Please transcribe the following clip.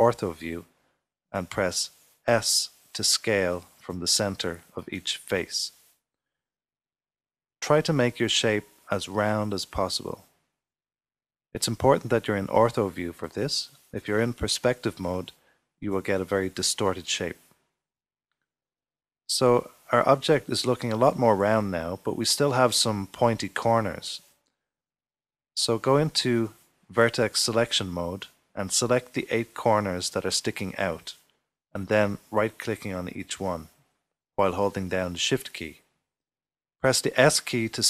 ortho view and press S to scale from the center of each face. Try to make your shape as round as possible. It's important that you're in ortho view for this. If you're in perspective mode, you will get a very distorted shape. So our object is looking a lot more round now, but we still have some pointy corners. So go into vertex selection mode and select the 8 corners that are sticking out, and then right-clicking on each one while holding down the Shift key. Press the S key to